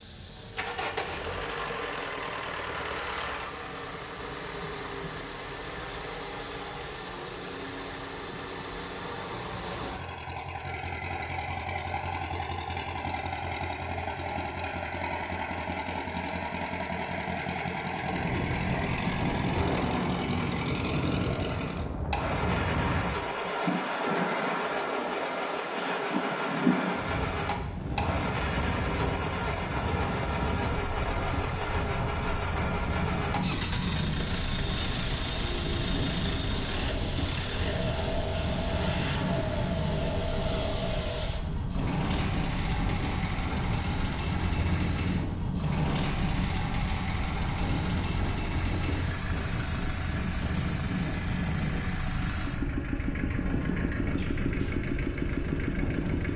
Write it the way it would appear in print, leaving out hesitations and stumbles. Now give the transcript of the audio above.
(no speech)